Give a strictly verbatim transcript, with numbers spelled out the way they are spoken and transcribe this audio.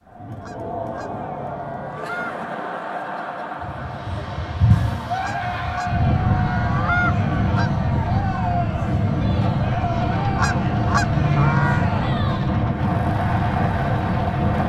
(no speech)